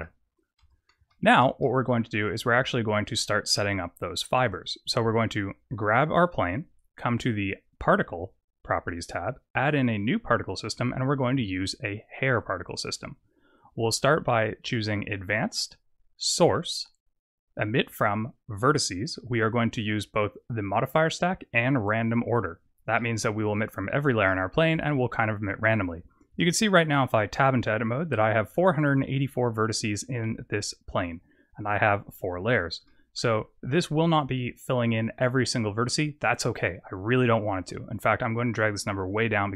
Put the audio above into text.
Now, what we're going to do is we're actually going to start setting up those fibers. So we're going to grab our plane, come to the Particle Properties tab, add in a new particle system, and we're going to use a hair particle system. We'll start by choosing Advanced, Source, Emit from, Vertices. We are going to use both the modifier stack and random order. That means that we will emit from every layer in our plane and we'll kind of emit randomly. You can see right now if I tab into edit mode that I have 484 vertices in this plane, and I have 4 layers. So this will not be filling in every single vertice. That's okay. I really don't want it to. In fact, I'm going to drag this number way down